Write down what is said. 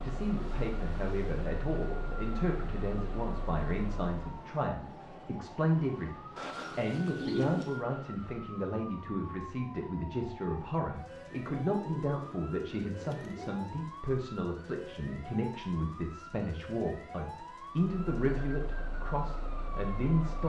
To see the paper, however, at all, interpreted as it was by our ensigns of triumph, explained everything. And if the guard were right in thinking the lady to have received it with a gesture of horror, it could not be doubtful that she had suffered some deep personal affliction in connection with this Spanish war. Into the rivulet crossed and then stopped.